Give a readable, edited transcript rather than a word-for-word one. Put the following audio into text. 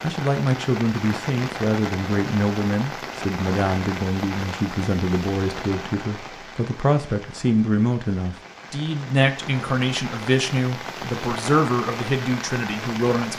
I should like my children to be saints rather than great noblemen, said Madame de Gondi when she presented the boys to her tutor, but the prospect seemed remote enough. Deed-necked incarnation of Vishnu, the preserver of the Hindu Trinity, who wrote on its